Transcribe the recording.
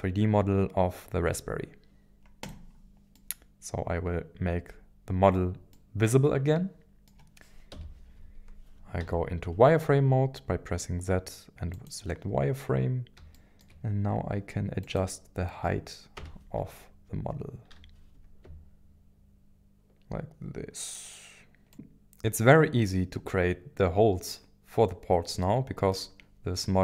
3D model of the Raspberry. So I will make the model visible again. I go into wireframe mode by pressing Z and select wireframe. And now I can adjust the height of the model. Like this. It's very easy to create the holes for the ports now, because this model